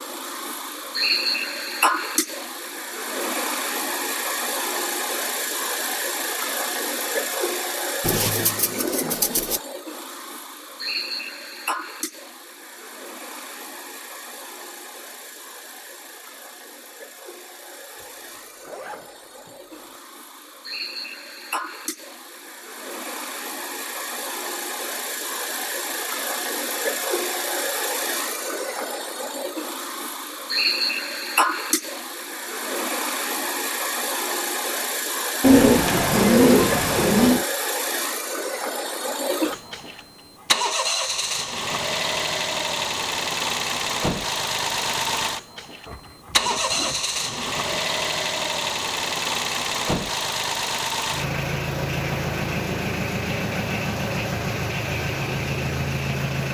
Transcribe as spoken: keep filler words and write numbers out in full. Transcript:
(no speech)